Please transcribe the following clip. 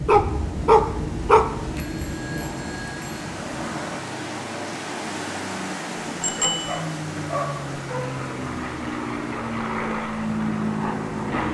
(no speech)